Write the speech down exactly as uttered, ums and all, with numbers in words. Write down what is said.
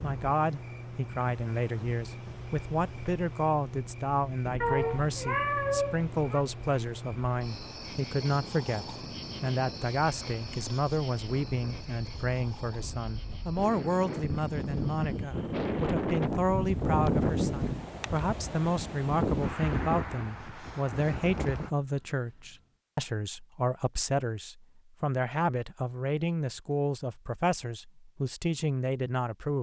My God, he cried in later years, with what bitter gall didst thou in thy great mercy sprinkle those pleasures of mine? He could not forget, and at Tagaste his mother was weeping and praying for her son. A more worldly mother than Monica would have been thoroughly proud of her son. Perhaps the most remarkable thing about them was their hatred of the church. Bashers, or upsetters, from their habit of raiding the schools of professors whose teaching they did not approve.